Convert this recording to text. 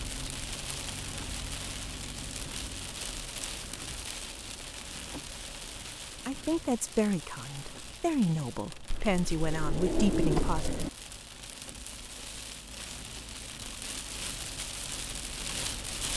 I think that's very kind, very noble, Pansy went on with deepening positive.